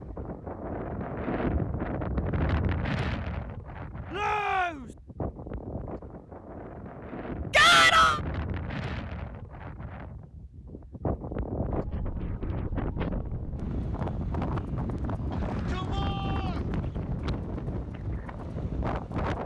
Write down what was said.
(no speech)